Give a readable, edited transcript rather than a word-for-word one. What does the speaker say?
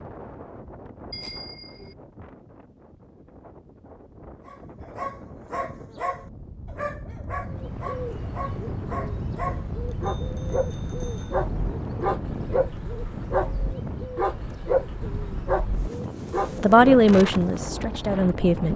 The body lay motionless, stretched out on the pavement,